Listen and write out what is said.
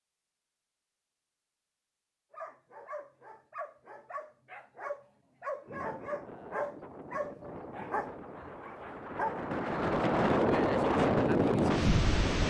(no speech)